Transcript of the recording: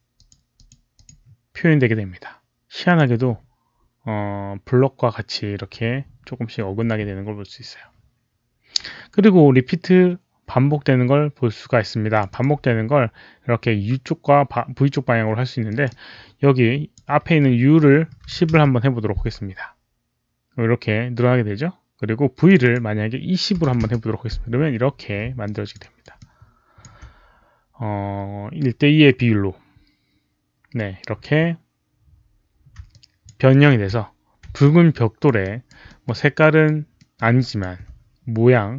표현되게 됩니다. 희한하게도 블럭과 같이 이렇게 조금씩 어긋나게 되는 걸 볼 수 있어요. 그리고 리피트 반복되는 걸 볼 수가 있습니다. 반복되는 걸 이렇게 U쪽과 V쪽 방향으로 할 수 있는데, 여기 앞에 있는 U를 10을 한번 해보도록 하겠습니다. 이렇게 늘어나게 되죠. 그리고 V를 만약에 20으로 한번 해보도록 하겠습니다. 그러면 이렇게 만들어지게 됩니다. 1:2의 비율로 이렇게 변형이 돼서 붉은 벽돌에 색깔은 아니지만 모양,